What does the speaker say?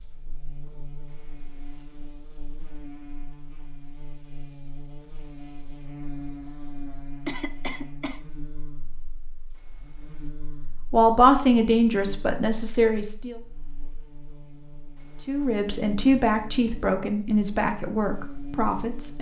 While bossing a dangerous but necessary steel, 2 ribs and 2 back teeth broken in his back at work. Profits